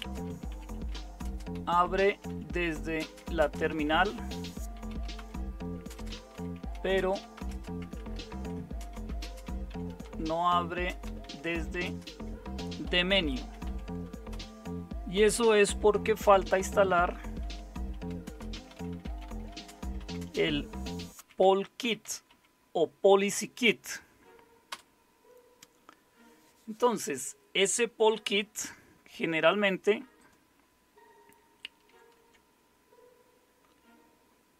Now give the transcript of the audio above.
abre desde la terminal, pero no abre desde The Menu, y eso es porque falta instalar el Polkit o PolicyKit. Entonces ese Polkit generalmente